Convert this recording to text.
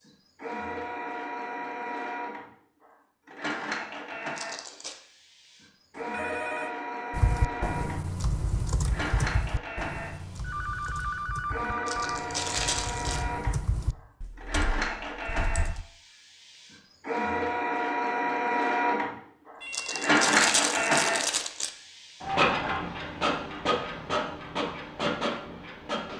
(no speech)